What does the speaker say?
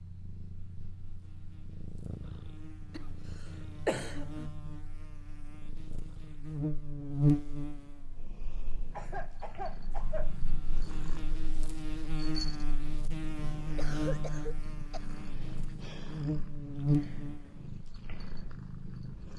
(no speech)